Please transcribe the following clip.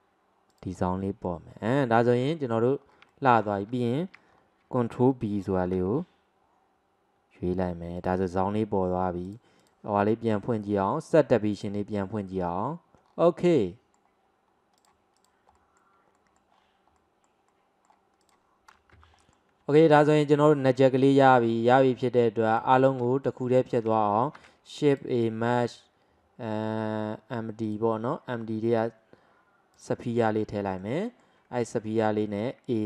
ဒီဆောင်လေးပေါ်မယ်ဒါဆိုရင်ကျွန်တော်တို့လှသွားပြီပြီးရင် control B ဆိုတာလေးကိုရွေးလိုက်မယ်ဒါဆိုဇောင်းလေးပေါ်သွားပြီဟိုလေးပြန်ဖွင့်ကြည့်အောင် set division လေးပြန်ဖွင့်ကြည့်အောင် okay ဒါဆိုရင်ကျွန်တော်တို့ nugget ကလေးရပြီဖြစ်တဲ့အတွက်အားလုံးကိုတစ်ခုတည်းဖြတ်သွားအောင် shift a mesh MD ပေါ့နော် MD တွေက sphere လေးထည့်လိုက်မယ်အဲ sphere လေးနဲ့ A